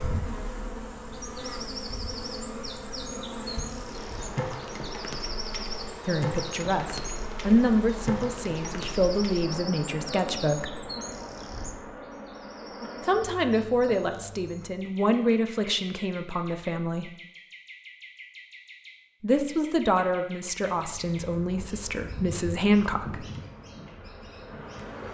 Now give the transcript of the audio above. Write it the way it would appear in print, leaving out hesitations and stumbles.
Very picturesque. A number of simple scenes which fill the leaves of nature's sketchbook. Some time before they left Steventon, one great affliction came upon the family. This was the daughter of Mr. Austen's only sister, Mrs. Hancock.